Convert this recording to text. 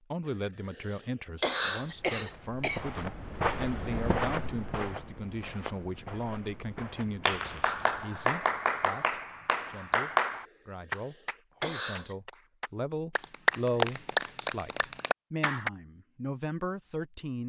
Only let the material interests once get a firm footing, and they are bound to impose the conditions on which alone they can continue to exist. Easy, flat, gentle, gradual, horizontal, level, low, slight. Mannheim, November 13,